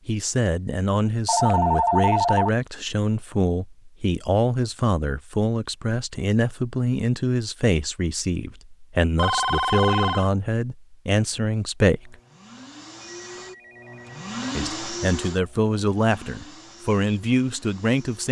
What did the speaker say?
he said, and on his son with rays direct shone full, he all his Father full expressed ineffably into his face received, and thus the filial Godhead answering spake. And to their foes of laughter, for in view stood rank of